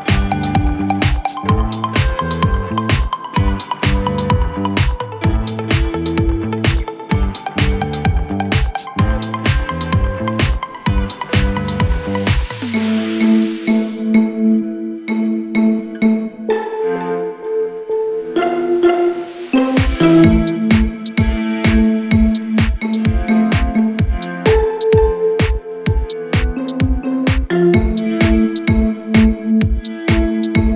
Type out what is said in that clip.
(no speech)